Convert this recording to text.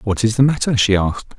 "What is the matter?" she asked.